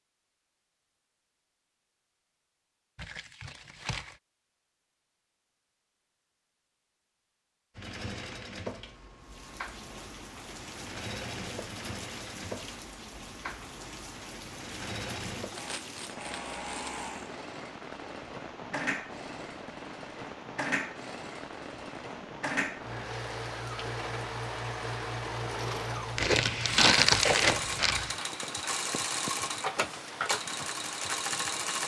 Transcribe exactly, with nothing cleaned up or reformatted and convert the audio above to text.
(no speech)